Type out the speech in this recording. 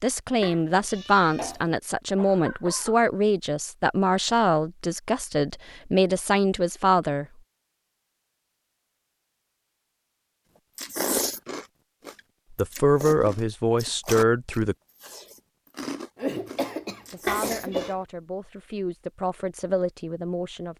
This claim, thus advanced and at such a moment, was so outrageous that Martial, disgusted, made a sign to his father. The fervor of his voice stirred through the... The father and the daughter both refused the proffered civility with a motion of